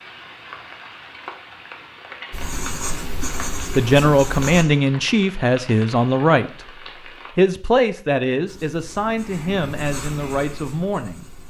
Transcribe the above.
The general commanding-in-chief has his on the right. His place, that is assigned to him as in the rites of mourning.